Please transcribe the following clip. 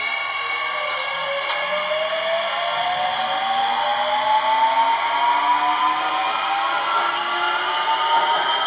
(no speech)